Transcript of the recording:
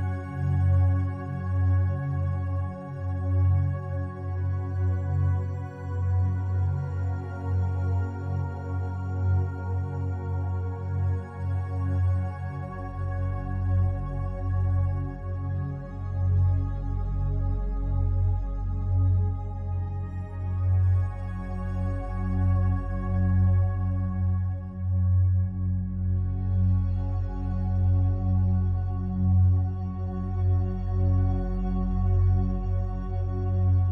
(no speech)